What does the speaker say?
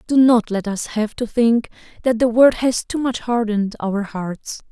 Do not let us have to think that the world has too much hardened our hearts.